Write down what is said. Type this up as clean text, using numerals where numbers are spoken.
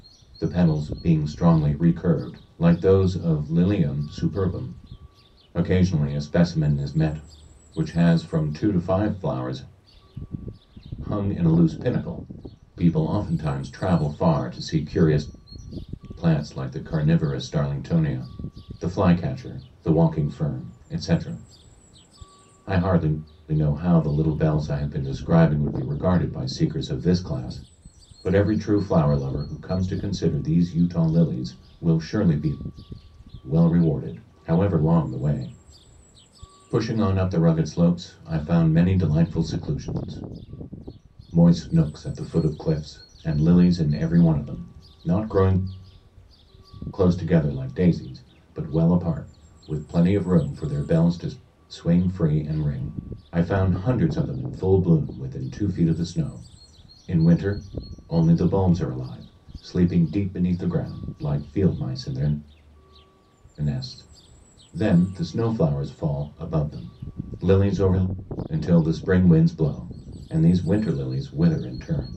the petals being strongly recurved, like those of Lilium superbum. Occasionally a specimen is met which has from 2 to 5 flowers hung in a loose pinnacle. People oftentimes travel far to see curious plants like the carnivorous Darlingtonia, the flycatcher, the walking fern, etc. I hardly know how the little bells I have been describing would be regarded by seekers of this class, but every true flower lover who comes to consider these Utah lilies will surely be well rewarded, however long the way. Pushing on up the rugged slopes, I found many delightful seclusions. Moist nooks at the foot of cliffs, and lilies in every one of them, not growing close together like daisies, but well apart, with plenty of room for their bells to swing free and ring. I found hundreds of them in full bloom within 2 feet of the snow. In winter, only the bulbs are alive, sleeping deep beneath the ground, like field mice in their nests. Then the snowflowers fall above them, lilies over until the spring winds blow, and these winter lilies wither in turn.